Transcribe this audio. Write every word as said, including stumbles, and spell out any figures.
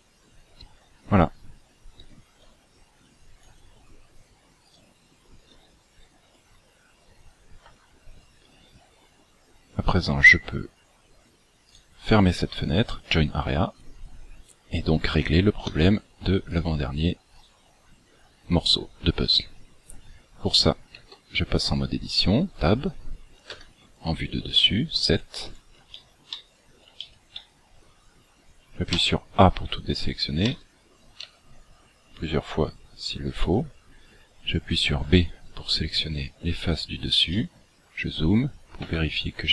Voilà. À présent, je peux fermer cette fenêtre, Join Area, et donc régler le problème de l'avant-dernier morceau de puzzle. Pour ça, je passe en mode édition, Tab, en vue de dessus, sept. J'appuie sur A pour tout désélectionner, plusieurs fois s'il le faut. J'appuie sur B pour sélectionner les faces du dessus, je zoome pour vérifier que j'ai